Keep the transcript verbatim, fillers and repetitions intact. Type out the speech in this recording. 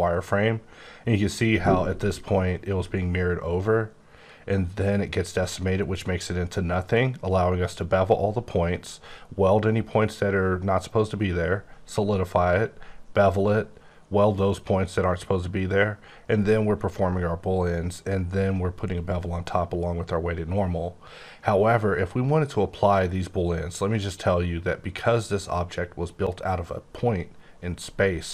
wireframe, and you can see how at this point it was being mirrored over, and then it gets decimated, which makes it into nothing, allowing us to bevel all the points, weld any points that are not supposed to be there, solidify it, bevel it, weld those points that aren't supposed to be there, and then we're performing our booleans, and then we're putting a bevel on top along with our weighted normal. However, if we wanted to apply these booleans, let me just tell you that because this object was built out of a point in space,